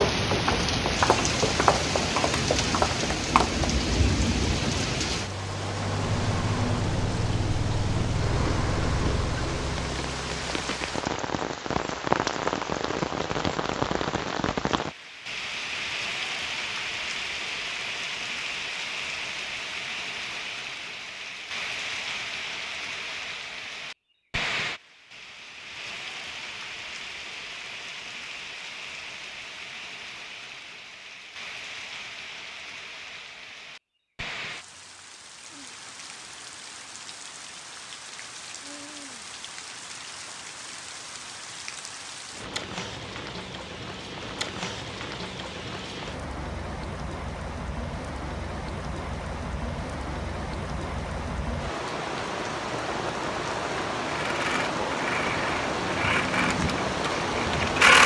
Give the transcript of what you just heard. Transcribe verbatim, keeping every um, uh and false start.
(no speech)